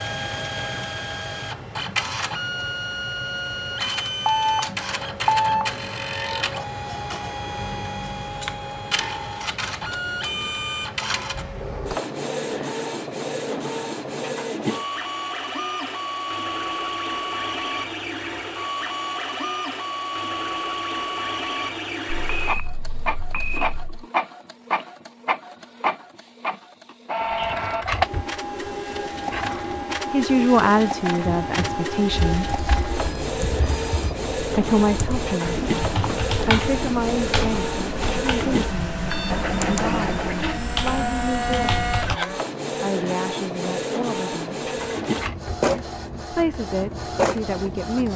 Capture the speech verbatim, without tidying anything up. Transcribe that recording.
His usual attitude of expectation. I told myself that. I'm sick of my own strength and everything coming. And God, why did he do it? Out of the ashes of that horrible death. Places it to see that we get meal